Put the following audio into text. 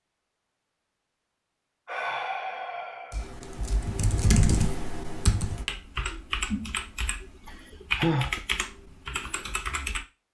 (no speech)